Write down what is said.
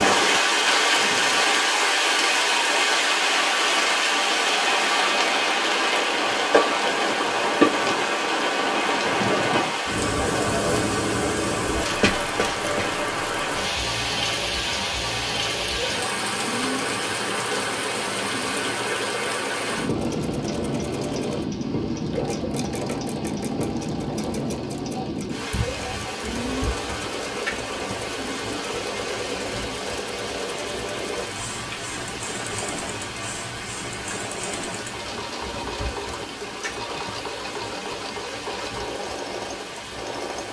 (no speech)